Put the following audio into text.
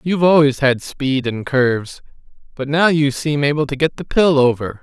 You've always had speed and curves, but now you seem able to get the pill over.